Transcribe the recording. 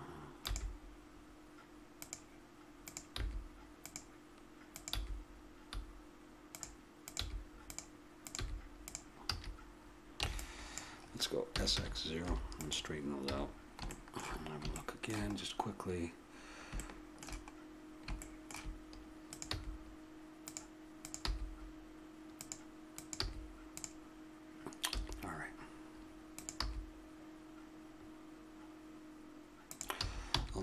Let's go SX0 and straighten those out. And have a look again, just quickly. All right.